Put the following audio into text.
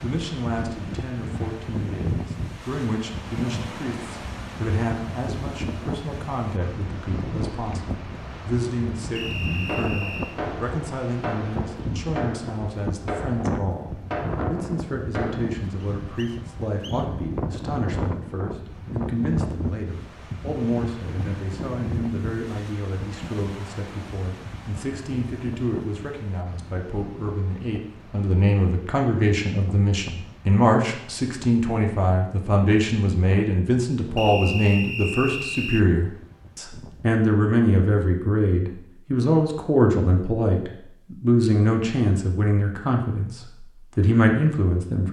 The mission lasted 10 or 14 days, during which the mission priests were to have as much personal contact with the people as possible, visiting the sick and infirm, reconciling enemies, and showing themselves as the friends of all. Vincent's representations of what a priest's life ought to be astonished them at first, and convinced them later, all the more so that they saw in him the very ideal that he strove to set before them. In 1652 it was recognized by Pope Urban VIII under the name of the Congregation of the Mission. In March 1625 the foundation was made and Vincent de Paul was named the first superior. And there were many of every grade. He was always cordial and polite, losing no chance of winning their confidence, that he might influence them